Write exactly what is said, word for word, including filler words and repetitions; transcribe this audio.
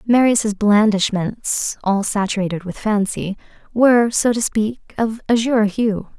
Marius's blandishments, all saturated with fancy, were, so to speak, of azure hue,